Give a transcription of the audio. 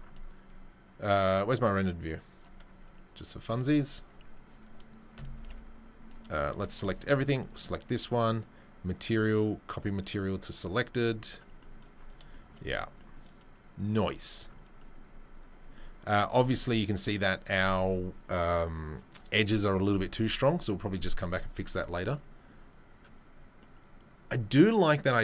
Where's my rendered view? Just for funsies. Let's select everything. Select this one. Material, copy material to selected. Yeah. Nice. Obviously, you can see that our edges are a little bit too strong, so we'll probably just come back and fix that later. I do like that